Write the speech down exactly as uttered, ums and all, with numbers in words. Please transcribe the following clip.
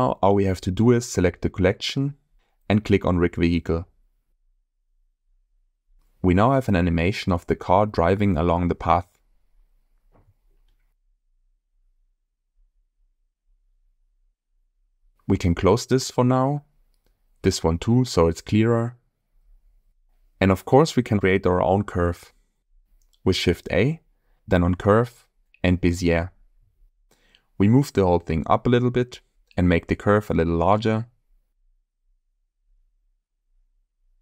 Now all we have to do is select the collection and click on Rig Vehicle. We now have an animation of the car driving along the path. We can close this for now, this one too, so it's clearer. And of course we can create our own curve with Shift A, then on Curve and Bezier. We move the whole thing up a little bit and make the curve a little larger.